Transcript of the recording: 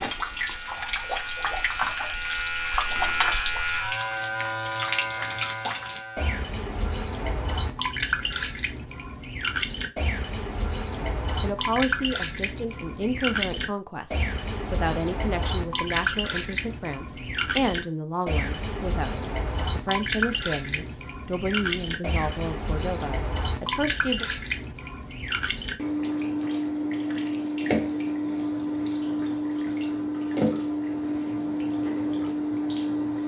In a policy of distant and incoherent conquests, without any connection with the national interests of France, and, in the long run, without any success. The French and the Spaniards, D'Aubigny and Gonzalo of Cordova, at first gave